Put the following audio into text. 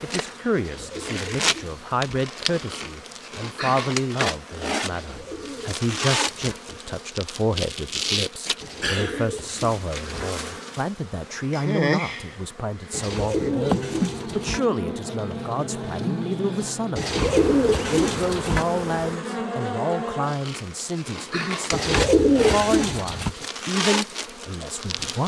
It is curious to see the mixture of high-bred courtesy and fatherly love in his manner, as he just gently touched her forehead with his lips when he first saw her in the morning. Planted that tree, I know not, it was planted so long ago, but surely it is none of God's planting, neither of the Son of God. Then it grows in all lands, and in all climes, and sends its hidden suckers far and wide, even unless we be wise.